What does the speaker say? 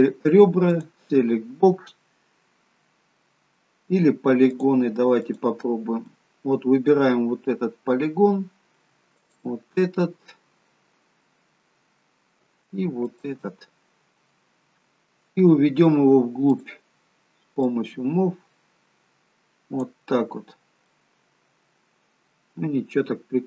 ребра, Select Box или полигоны. Давайте попробуем. Вот выбираем вот этот полигон, вот этот и вот этот. И уведем его вглубь с помощью Move. Вот так вот. Ну ничего, так прикольно.